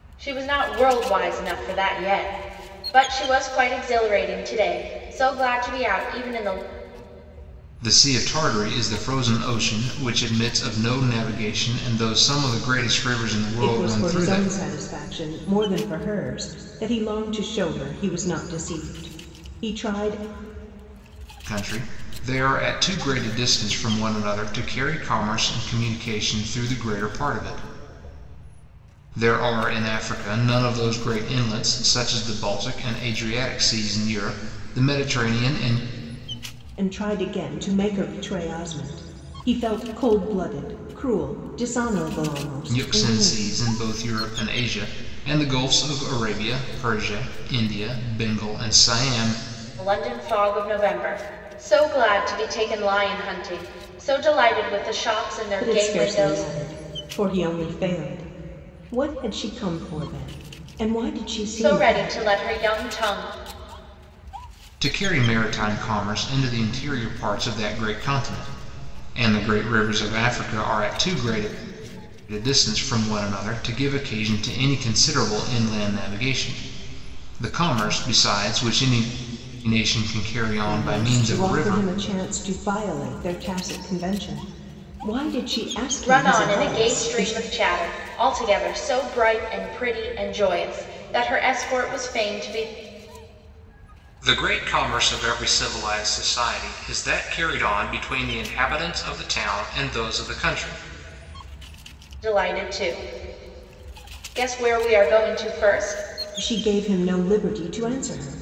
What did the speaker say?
She was not world-wise enough for that yet, but she was quite exhilarating today. So glad to be out, even in the... The Sea of Tartary is the frozen ocean which admits of no navigation, and though some of the greatest rivers in the world run through there... It was for his own satisfaction, more than for hers, that he longed to show her he was not deceived. He tried... Country. They are at too great a distance from one another to carry commerce and communication through the greater part of it. There are in Africa none of those great inlets, such as the Baltic and Adriatic seas in Europe, the Mediterranean and tried again to make her betray Osmond. He felt cold-blooded, cruel, dishonorable almost. Euxine seas in both Europe and Asia, and the Gulfs of Arabia, Persia, India, Bengal, and Siam. The London fog of November. So glad to be taken lion hunting, so delighted with the shops and their gay windows. For he only failed. What had she come for then? And why did she seem so ready to let her young tongue... To carry maritime commerce into the interior parts of that great continent, and the great rivers of Africa are at too great a distance from one another to give occasion to any considerable inland navigation. The commerce, besides, which any nation can carry on by means of a river... To offer him a chance to violate their tacit convention. Why did she ask him run on in a gay stream of chatter, altogether so bright and pretty and joyous, that her escort was fain to be... The great commerce of every civilized society is that carried on between the inhabitants of the town and those of the country. Delighted too. Guess where we are going to first? She gave him no liberty to answer her.